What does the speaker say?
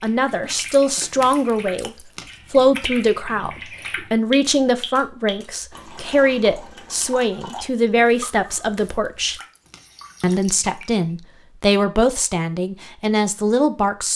Another, still stronger wave flowed through the crowd, and reaching the front ranks, carried it swaying to the very steps of the porch. Brandon stepped in. They were both standing, and as the little bark